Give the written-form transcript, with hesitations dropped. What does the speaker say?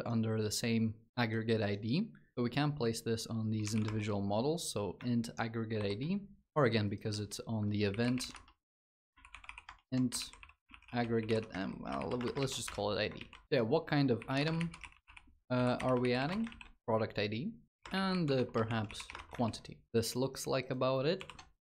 under the same aggregate ID, but we can't place this on these individual models. So int aggregate ID, or again, because it's on the event, int aggregate, and well, let's just call it ID. Yeah, what kind of item are we adding? Product ID, and perhaps quantity. This looks like about it.